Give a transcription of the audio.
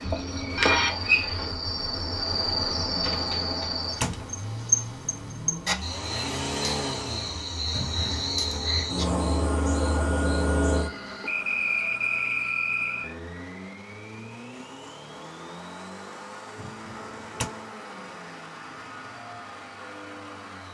(no speech)